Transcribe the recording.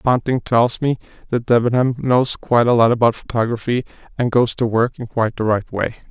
Ponting tells me that Debenham knows quite a lot about photography and goes to work in quite the right way.